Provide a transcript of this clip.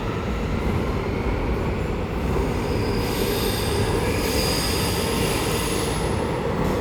(no speech)